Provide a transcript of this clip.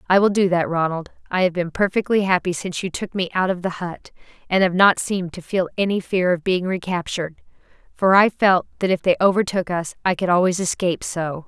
I will do that, Ronald. I have been perfectly happy since you took me out of the hut, and have not seemed to feel any fear of being recaptured, for I felt that if they overtook us, I could always escape so.